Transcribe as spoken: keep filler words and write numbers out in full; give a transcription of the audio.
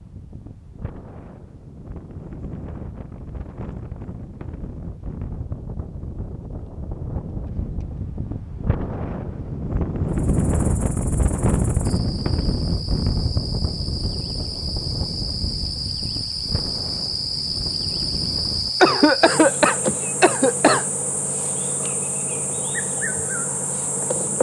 (no speech)